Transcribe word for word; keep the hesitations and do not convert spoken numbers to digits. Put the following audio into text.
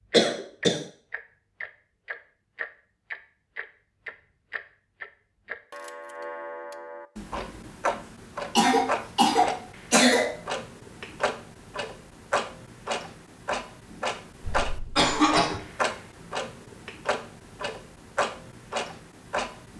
(no speech)